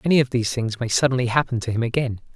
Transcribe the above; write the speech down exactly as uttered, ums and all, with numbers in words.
any of these things may suddenly happen to him again.